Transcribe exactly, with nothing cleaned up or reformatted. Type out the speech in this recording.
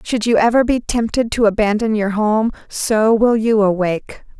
Should you ever be tempted to abandon your home, so will you awake.